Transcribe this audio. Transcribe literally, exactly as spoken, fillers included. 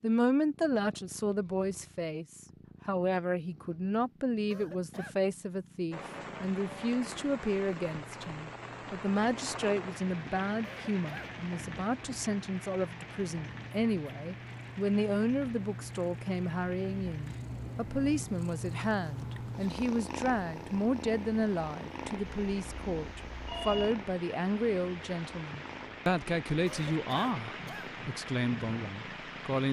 The moment the latter saw the boy's face, however, he could not believe it was the face of a thief, and refused to appear against him. But the magistrate was in a bad humour, and was about to sentence Oliver to prison anyway, when the owner of the bookstall came hurrying in. A policeman was at hand, and he was dragged, more dead than alive, to the police court, followed by the angry old gentleman. "Bad calculator you are!" exclaimed Bonbon, calling